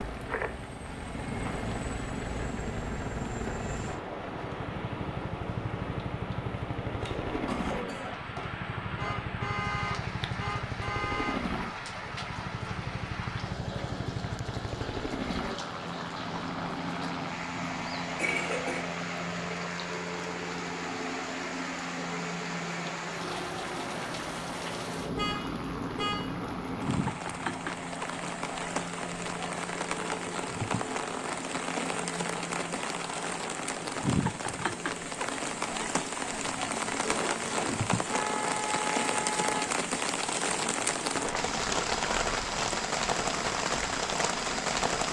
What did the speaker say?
(no speech)